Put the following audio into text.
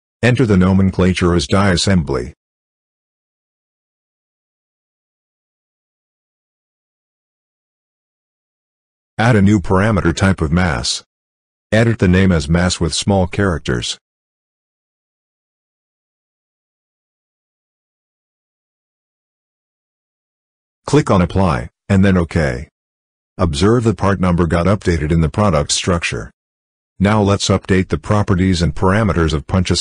Enter the nomenclature as die assembly. Add a new parameter type of mass. Edit the name as mass with small characters. Click on Apply, and then OK. Observe the part number got updated in the product structure. Now let's update the properties and parameters of punch